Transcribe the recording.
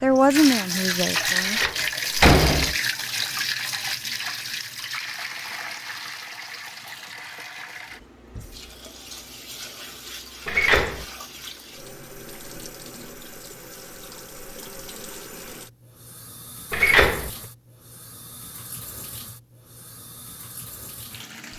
There was a man who was there for me.